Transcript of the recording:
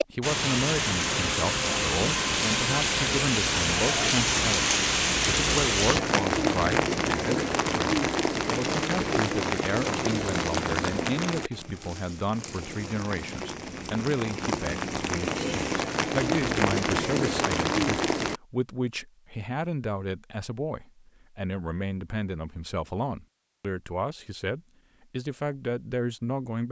He was an American himself, after all, and perhaps he even developed sense of ethics. He took great work on strikes against despotism, but he had printed the air of England longer than any of his people had done for 3 generations, and really he pegged Swedish schemes like this to mine preserve its identity, with which he had endowed it as a boy, and it remained dependent on himself alone. Clear to us, he said, is the fact that there is no going